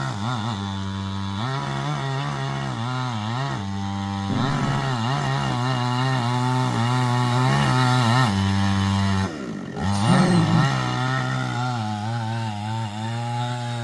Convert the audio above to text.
(no speech)